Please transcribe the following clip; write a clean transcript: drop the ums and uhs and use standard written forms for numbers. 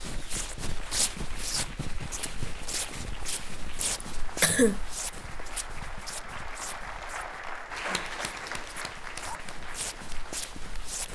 (no speech)